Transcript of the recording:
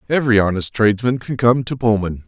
Every honest tradesman can come to Pullman.